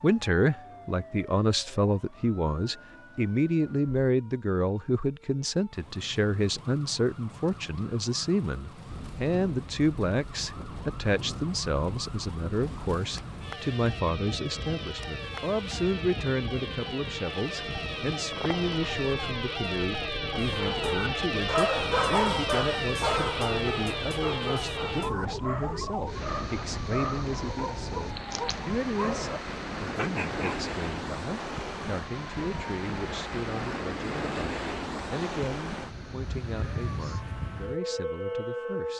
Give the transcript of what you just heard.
Winter, like the honest fellow that he was, immediately married the girl who had consented to share his uncertain fortune as a seaman, and the two blacks attached themselves, as a matter of course, to my father's establishment. Bob soon returned with a couple of shovels, and springing ashore from the canoe, he went home to Winter, and began at once to ply the other most vigorously himself, exclaiming as he did so, "Here it is!" exclaimed Bob, darting to a tree which stood on the edge of the bank, and again pointing out a mark very similar to the first.